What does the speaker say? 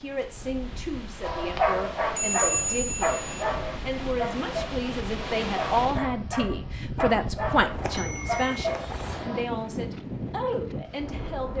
hear it sing too, said the emperor, and they did hear it, and were as much pleased as if they had all had tea, for that's quite the Chinese fashion. And they all said, "Oh," and held